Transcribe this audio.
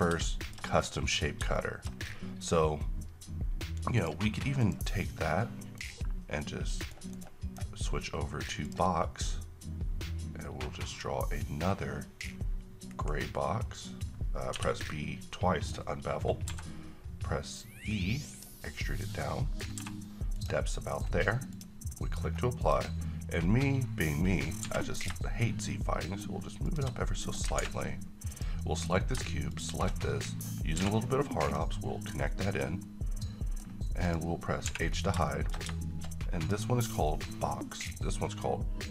first custom shape cutter. So, you know, we could even take that and just switch over to box, and we'll just draw another gray box. Press B twice to unbevel. Press E, extrude it down. Depth's about there. We click to apply. And me, being me, I just hate Z-fighting, so we'll just move it up ever so slightly. We'll select this cube, select this. Using a little bit of hard ops, we'll connect that in. And we'll press H to hide. And this one is called box. This one's called